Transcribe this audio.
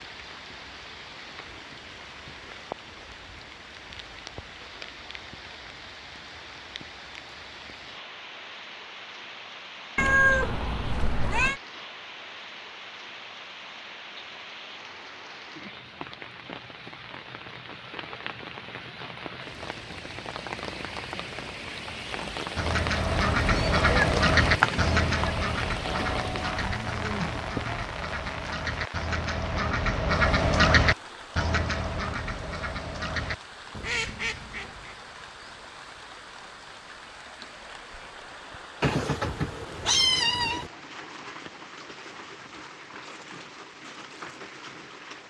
(no speech)